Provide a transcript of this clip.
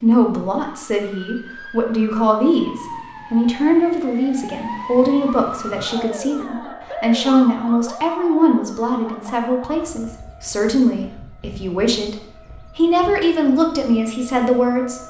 "No blots," said he. "What do you call these?" And he turned over the leaves again, holding the book so that she could see them, and showing that almost every one was blotted in several places. "Certainly, if you wish it." He never even looked at me as he said the words.